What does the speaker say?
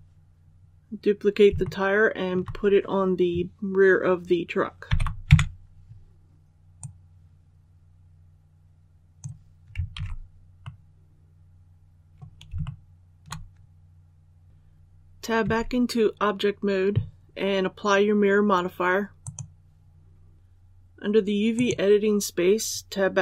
Duplicate the tire and put it on the rear of the truck. Tab back into object mode and apply your mirror modifier. Under the UV editing space, tab back